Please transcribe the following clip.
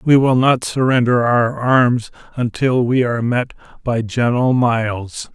We will not surrender our arms until we are met by General Miles.